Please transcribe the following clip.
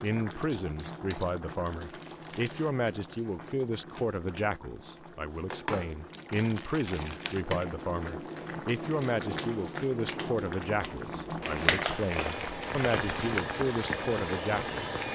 "In prison," replied the farmer. "If your majesty will clear this court of the jackals, I will explain." "In prison," replied the farmer. "If your majesty will clear this court of the jackals, I will explain." "Your majesty will clear this court of the jackals."